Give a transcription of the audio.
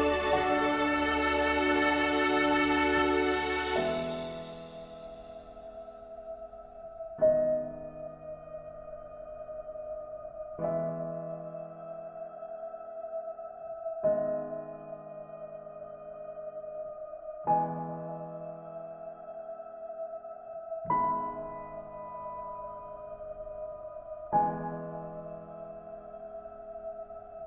(no speech)